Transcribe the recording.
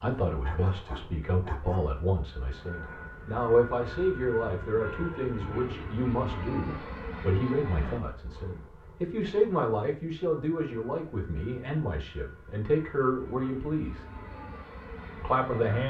I thought it was best to speak out to Paul at once, and I said, "Now, if I save your life, there are 2 things which you must do." But he read my thoughts and said, "If you save my life, you shall do as you like with me and my ship, and take her where you please." Clap of the hands.